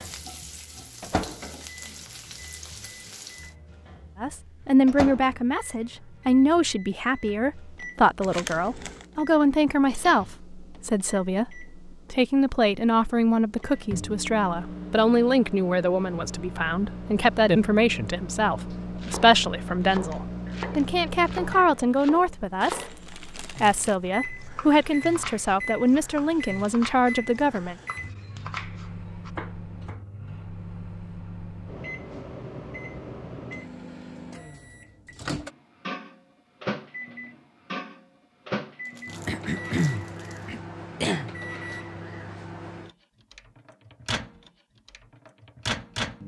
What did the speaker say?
And then bring her back a message, I know she'd be happier, thought the little girl. I'll go and thank her myself, said Sylvia, taking the plate and offering one of the cookies to Estrella. But only Link knew where the woman was to be found, and kept that information to himself, especially from Denzel. Then can't Captain Carlton go north with us? Asked Sylvia, who had convinced herself that when Mr. Lincoln was in charge of the government,